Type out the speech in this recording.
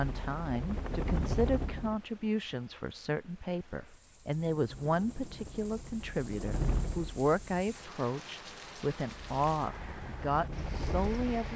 on time to consider contributions for a certain paper, and there was one particular contributor whose work I approached with an awe begotten solely of